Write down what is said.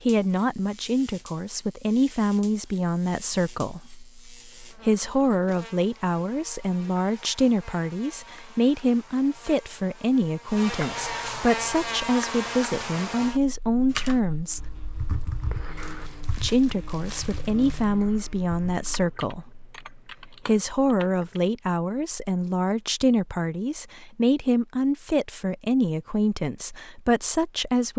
He had not much intercourse with any families beyond that circle. His horror of late hours and large dinner parties made him unfit for any acquaintance but such as would visit him on his own terms. Intercourse with any families beyond that circle. His horror of late hours and large dinner parties made him unfit for any acquaintance but such as